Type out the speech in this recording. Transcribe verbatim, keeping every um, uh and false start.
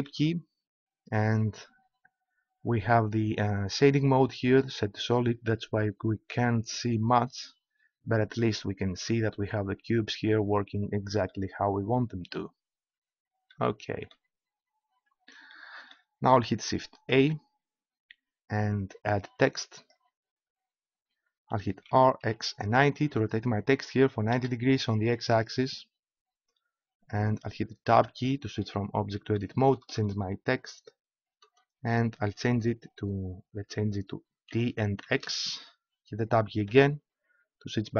key, and we have the uh, shading mode here set to solid. That's why we can't see much, but at least we can see that we have the cubes here working exactly how we want them to. Okay, now I'll hit Shift A and add text. I'll hit R, X and ninety to rotate my text here for ninety degrees on the X-axis, and I'll hit the Tab key to switch from object to edit mode to change my text, and I'll change it to let's change it to T and X. Hit the Tab key again to switch back